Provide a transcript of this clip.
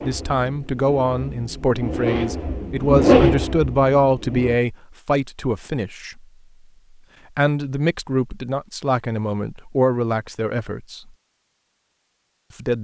This time, to go on in sporting phrase, it was understood by all to be a fight to a finish. And the mixed group did not slacken a moment or relax their efforts.